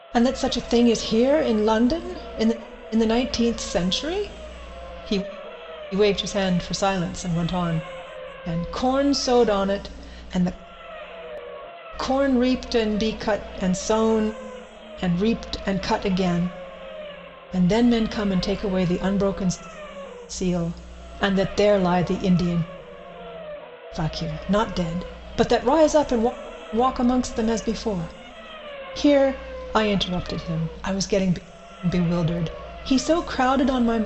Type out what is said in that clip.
And that such a thing is here in London in the 19th century? He waved his hand for silence and went on. And corn sowed on it, and the corn reaped and decut and sown and reaped and cut again. And then men come and take away the unbroken seal, and that there lie the Indian fakir, not dead, but that rise up and walk amongst them as before. Here I interrupted him. I was getting bewildered. He so crowded on my